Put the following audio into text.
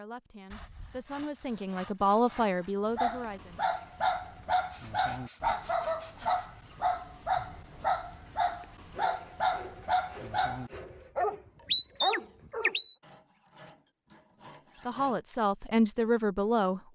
our left hand, the sun was sinking like a ball of fire below the horizon. The hall itself and the river below